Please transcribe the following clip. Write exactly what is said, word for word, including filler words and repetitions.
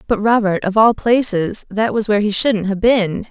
But Robert, of all places, that was where he shouldn't have been.